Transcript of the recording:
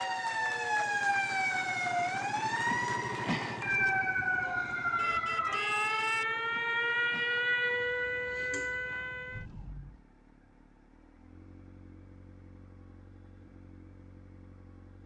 (no speech)